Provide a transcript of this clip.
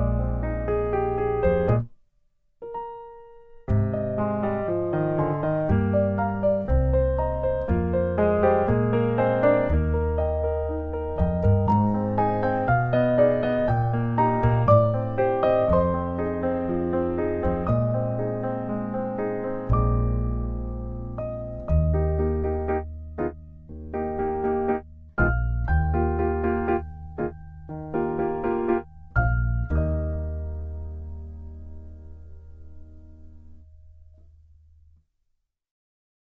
(no speech)